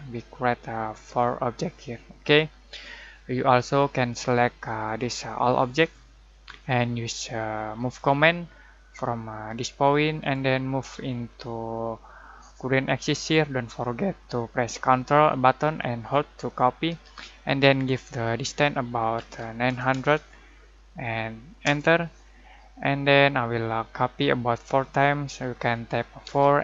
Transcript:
we create 4 objects here. Okay, you also can select this all object and use move command from this point and then move into current axis here. Don't forget to press Ctrl button and hold to copy, and then give the distance about 900 and enter. And then I will copy about 4 times. You can type 4